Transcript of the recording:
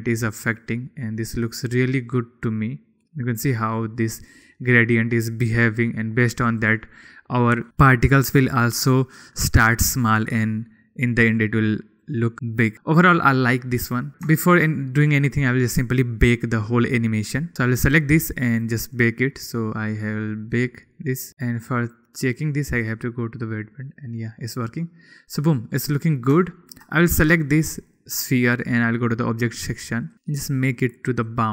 it is affecting, and this looks really good to me. You can see how this gradient is behaving, and based on that our particles will also start small and in the end it will look big. Overall, I like this one. Before doing anything, I will just simply bake the whole animation. So I will select this and just bake it. So I have bake this, and for checking this I have to go to the workbench, and yeah, it's working. So boom, it's looking good. I will select this sphere and I'll go to the object section and just make it to the bound.